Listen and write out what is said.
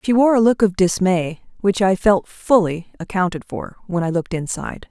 She wore a look of dismay, which I felt fully accounted for when I looked inside.